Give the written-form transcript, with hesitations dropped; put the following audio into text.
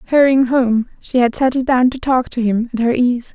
Hurrying home, she had settled down to talk to him at her ease.